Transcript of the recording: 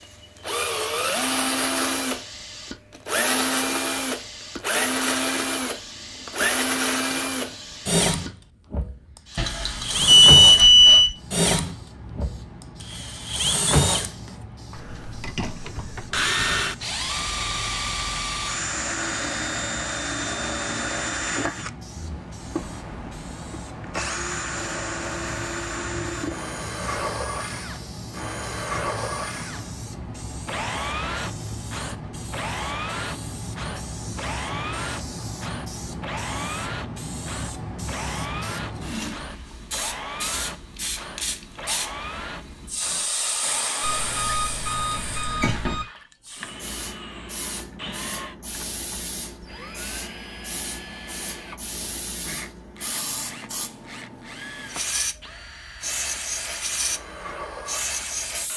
(no speech)